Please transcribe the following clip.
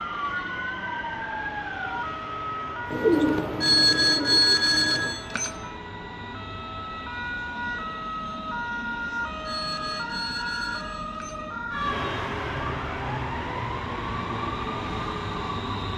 (no speech)